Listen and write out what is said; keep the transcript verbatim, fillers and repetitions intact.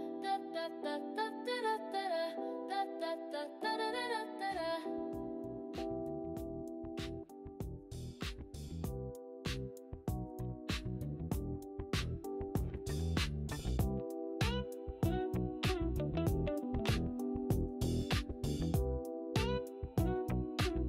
(no speech)